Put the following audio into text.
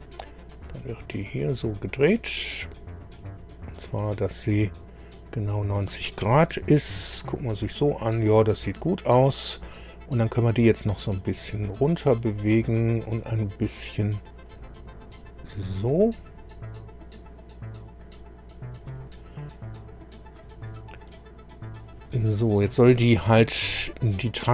Dann wird die hier so gedreht. Und zwar, dass sie genau 90 Grad ist. Gucken wir sich so an. Ja, das sieht gut aus. Und dann können wir die jetzt noch so ein bisschen runter bewegen und ein bisschen so. So, jetzt soll die halt die